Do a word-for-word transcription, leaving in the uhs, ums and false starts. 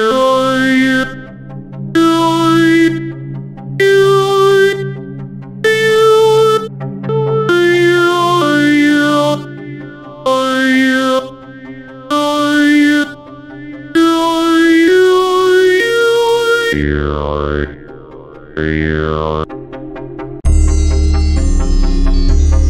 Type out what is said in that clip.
Yeah.